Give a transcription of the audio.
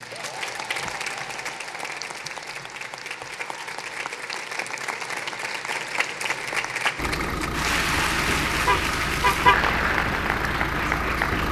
(no speech)